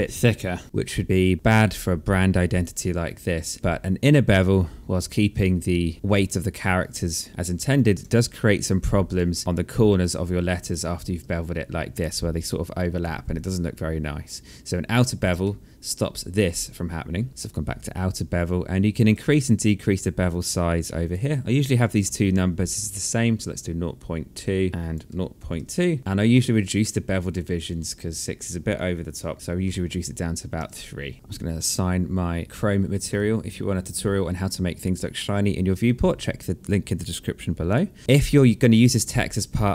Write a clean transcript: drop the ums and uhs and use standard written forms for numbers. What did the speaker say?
bit thicker, which would be bad for a brand identity like this. But an inner bevel, whilst keeping the weight of the characters as intended, does create some problems on the corners of your letters after you've beveled it like this, where they sort of overlap and it doesn't look very nice. So an outer bevel stops this from happening. So I've gone back to outer bevel, and you can increase and decrease the bevel size over here. I usually have these two numbers as the same, so let's do 0.2 and 0.2. And I usually reduce the bevel divisions because 6 is a bit over the top, so I usually reduce it down to about 3. I'm just going to assign my chrome material. If you want a tutorial on how to make things look shiny in your viewport, check the link in the description below. If you're going to use this text as part